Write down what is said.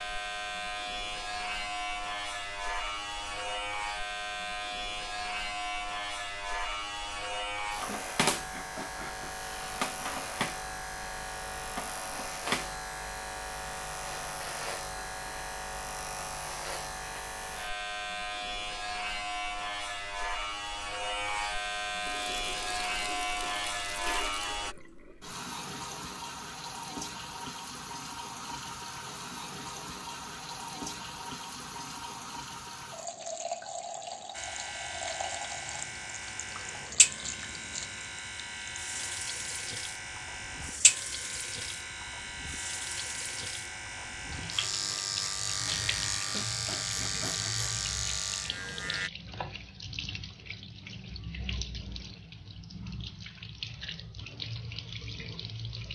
(no speech)